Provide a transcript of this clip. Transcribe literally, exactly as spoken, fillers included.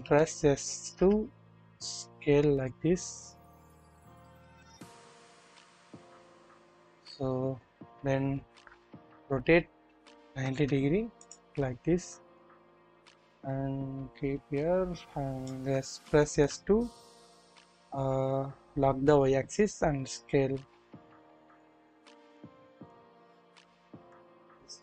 press S to scale like this. So then rotate ninety degree like this and keep here, and let's press S to uh, lock the y-axis and scale